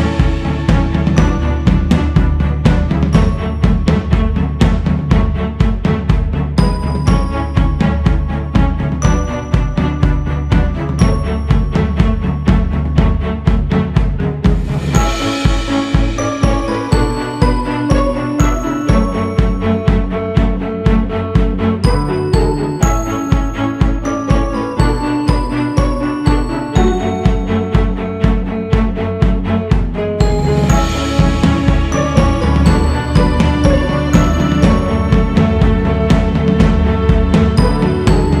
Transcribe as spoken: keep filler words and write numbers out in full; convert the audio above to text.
(no speech)